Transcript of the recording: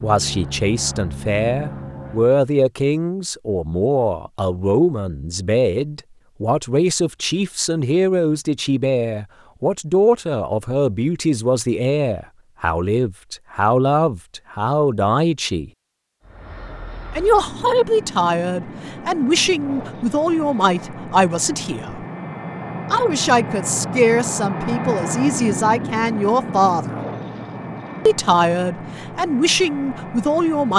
Was she chaste and fair? Worthy a king's, or more a Roman's bed? What race of chiefs and heroes did she bear? What daughter of her beauties was the heir? How lived, how loved, how died she? And you're horribly tired, and wishing with all your might I wasn't here. I wish I could scare some people as easy as I can your father. Tired, and wishing with all your might